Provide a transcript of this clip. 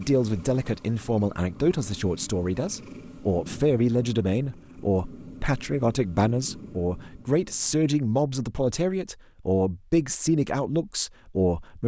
deals with delicate informal anecdote as the short story does, or fairy legerdemain, or patriotic banners, or great surging mobs of the proletariat, or big scenic outlooks, or